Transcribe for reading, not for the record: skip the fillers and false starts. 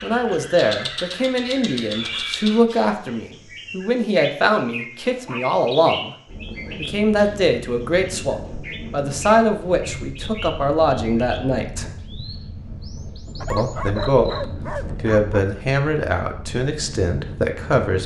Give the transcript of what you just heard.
When I was there came an Indian to look after me, who when he had found me, kicked me all along. We came that day to a great swamp, by the side of which we took up our lodging that night. Then gold, to have been hammered out to an extent that covers